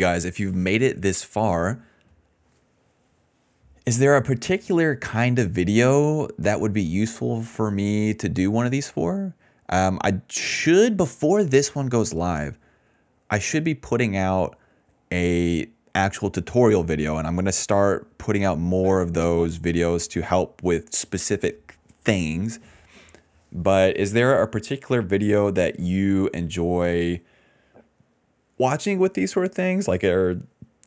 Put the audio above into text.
Guys, if you've made it this far, is there a particular kind of video that would be useful for me to do one of these for? I should, before this one goes live, I should be putting out a actual tutorial video, and I'm going to start putting out more of those videos to help with specific things. But is there a particular video that you enjoy watching with these sort of things? Like, are